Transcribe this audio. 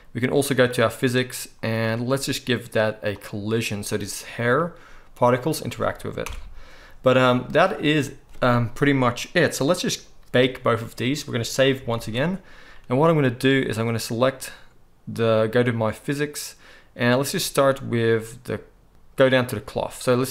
We can also go to our physics and let's just give that a collision. So these hair particles interact with it. But that is pretty much it. So let's just bake both of these. We're going to save once again. And what I'm going to do is I'm going to select go to my physics, and let's just start with go down to the cloth. So let's